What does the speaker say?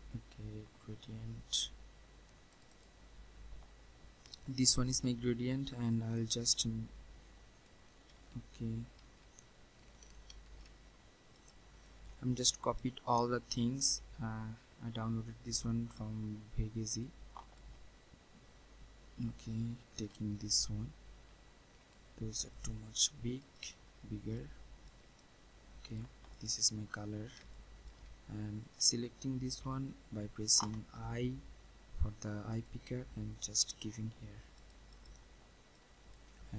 Okay, gradient. This one is my gradient, and I'll just I'm just copied all the things. I downloaded this one from Vegezi. Okay, taking this one. Those are too much bigger. Okay, this is my color, and selecting this one by pressing I for the eye picker and just giving here,